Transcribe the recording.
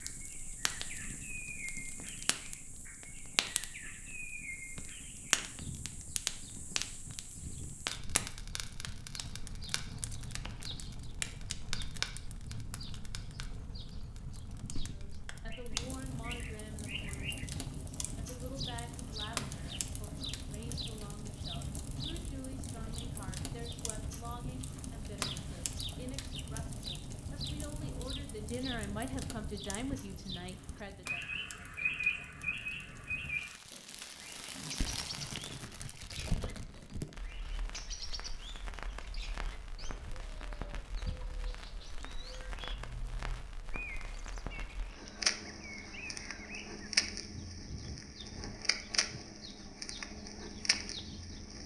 Dinner, I might have come to dine with you tonight, cried the Duchess.